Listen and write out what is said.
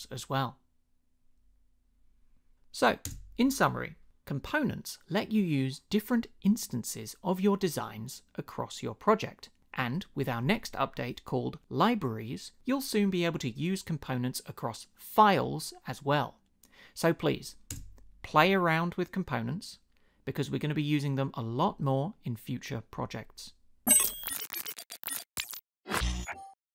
as well. So, in summary, components let you use different instances of your designs across your project. And with our next update called Libraries, you'll soon be able to use components across files as well. So please, play around with components, because we're going to be using them a lot more in future projects.